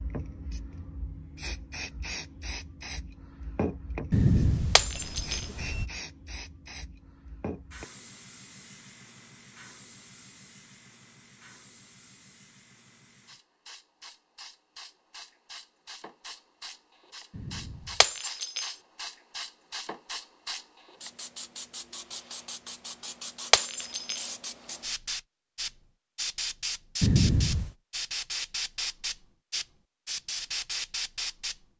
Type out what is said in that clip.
(no speech)